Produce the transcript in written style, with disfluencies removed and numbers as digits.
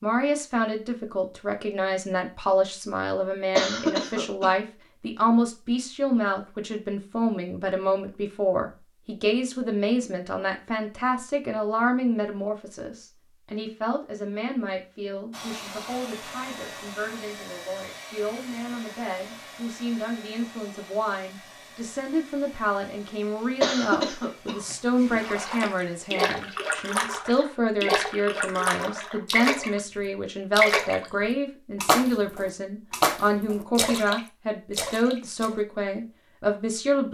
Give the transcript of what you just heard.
Marius found it difficult to recognize in that polished smile of a man in official life the almost bestial mouth which had been foaming but a moment before. He gazed with amazement on that fantastic and alarming metamorphosis, and he felt as a man might feel who should behold a tiger converted into a lord. The old man on the bed, who seemed under the influence of wine, descended from the pallet and came reeling up with a stonebreaker's hammer in his hand. Still further obscured from Marius the dense mystery which enveloped that grave and singular person on whom Courfeyrac had bestowed the sobriquet of Monsieur le